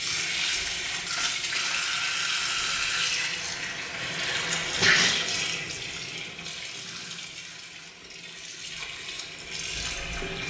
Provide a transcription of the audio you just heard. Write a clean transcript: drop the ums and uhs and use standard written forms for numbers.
(no speech)